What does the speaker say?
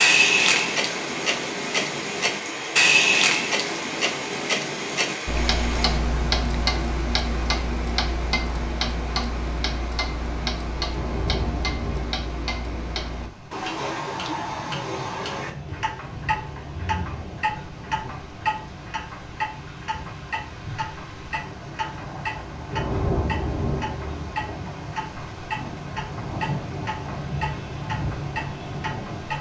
(no speech)